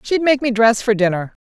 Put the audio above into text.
She'd make me dress for dinner.